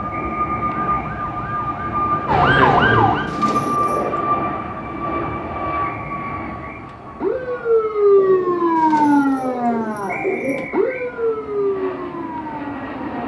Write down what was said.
(no speech)